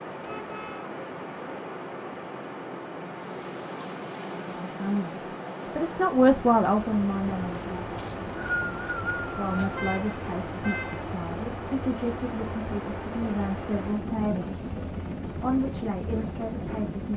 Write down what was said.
But it's not worthwhile opening my memory. Well, not loads of cases, it rejected the computer sitting around several tables, on which lay illustrated papers